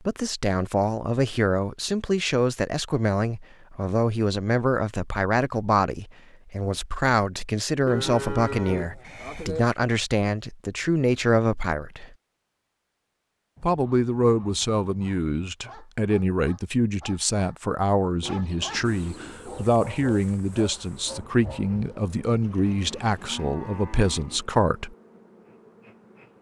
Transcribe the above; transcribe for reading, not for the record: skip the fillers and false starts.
But this downfall of a hero simply shows that Esquemeling, although he was a member of the piratical body and was proud to consider himself a buccaneer, did not understand the true nature of a pirate. Probably the road was seldom used. At any rate, the fugitive sat for hours in his tree, without hearing in the distance the creaking of the ungreased axle of a peasant's cart.